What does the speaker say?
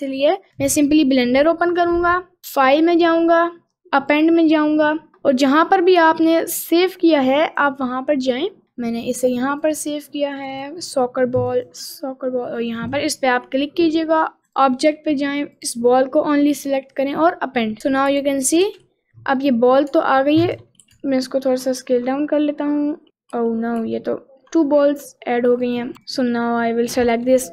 इसलिए मैं simply blender open करूँगा, फाइल में जाऊँगा, अपेंड में जाऊँगा और जहाँ पर भी आपने सेव किया है आप वहाँ पर जाएं। मैंने इसे यहाँ पर सेव किया है, सॉकर बॉल, और यहाँ पर इस पर आप क्लिक कीजिएगा, ऑब्जेक्ट पे जाएं, इस बॉल को ओनली सिलेक्ट करें और append. So now you can see अब ये बॉल तो आ गई है। मैं इसको थोड़ा सा स्केल डाउन कर लेता हूँ। ओह नो, ये तो 2 बॉल्स ऐड हो गई हैं। So now I will select this